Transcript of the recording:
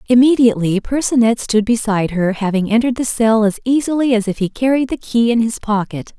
Immediately, Personette stood beside her, having entered the cell as easily as if he carried the key in his pocket.